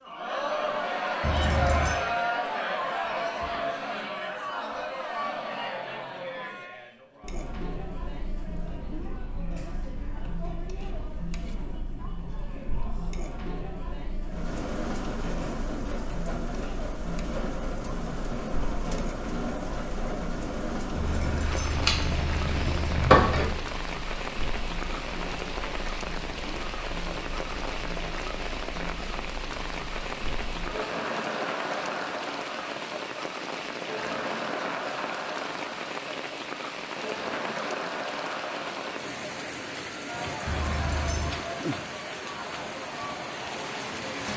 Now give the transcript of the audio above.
(no speech)